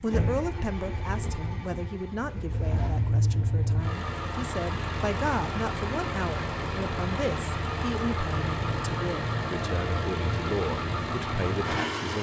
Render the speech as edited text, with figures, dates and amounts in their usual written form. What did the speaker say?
When the Earl of Pembroke asked him whether he would not give way on that question for a time, he said, "By God, not for 1 hour," and upon this he and the Parliament went to war. Return according to law, would pay the taxes of